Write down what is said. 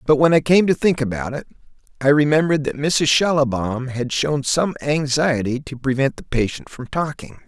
But when I came to think about it, I remembered that Mrs. Schallibaum had shown some anxiety to prevent the patient from talking.